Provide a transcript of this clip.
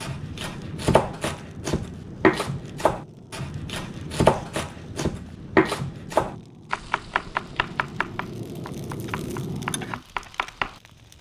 (no speech)